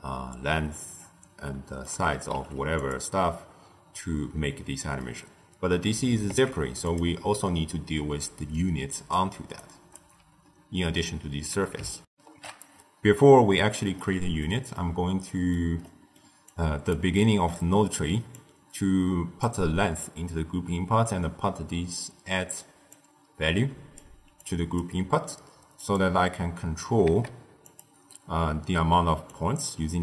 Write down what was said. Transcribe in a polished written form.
length and size of whatever stuff to make this animation. But this is different, so we also need to deal with the units onto that, in addition to the surface. Before we actually create a unit, I'm going to the beginning of the node tree to put the length into the group input and put this add value to the group input so that I can control the amount of points using